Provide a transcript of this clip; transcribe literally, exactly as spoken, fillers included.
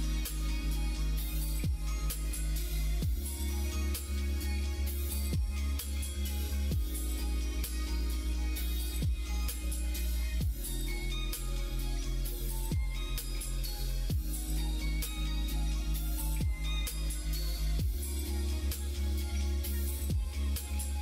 (no speech)